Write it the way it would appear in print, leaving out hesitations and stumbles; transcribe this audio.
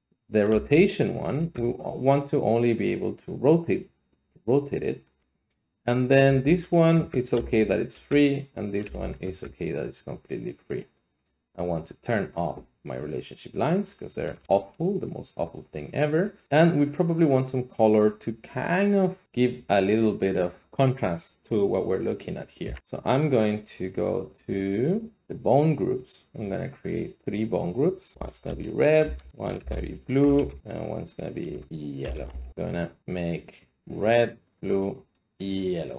the rotation one, we want to only be able to rotate it. And then this one, it's okay that it's free, and this one is okay that it's completely free. I want to turn off my relationship lines because they're awful, the most awful thing ever. And we probably want some color to kind of give a little bit of contrast to what we're looking at here. So I'm going to go to the bone groups. I'm going to create 3 bone groups. One's going to be red, one's going to be blue, and one's going to be yellow. I'm going to make red, blue, yellow.